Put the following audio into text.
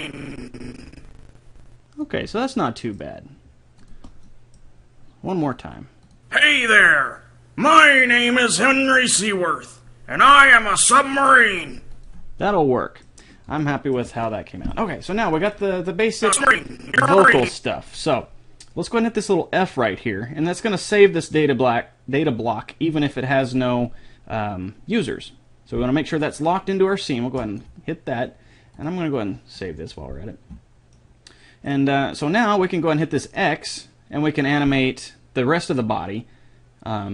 Okay, so that's not too bad. One more time. Hey there! My name is Henry Seaworth, and I am a submarine! That'll work. I'm happy with how that came out. Okay, so now we got the basic vocal stuff. So, let's go ahead and hit this little F right here, and that's going to save this data block even if it has no users. So we want to make sure that's locked into our scene. We'll go ahead and hit that, and I'm going to go ahead and save this while we're at it. And so now we can go ahead and hit this X, and we can animate the rest of the body.